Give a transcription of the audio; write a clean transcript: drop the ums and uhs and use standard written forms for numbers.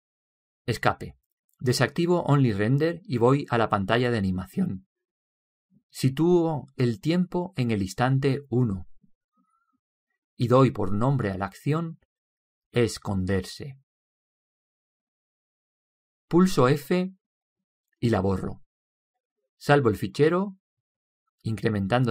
Escape. Desactivo Only Render y voy a la pantalla de animación. Sitúo el tiempo en el instante 1 y doy por nombre a la acción esconderse. Pulso F y la borro. Salvo el fichero, incrementando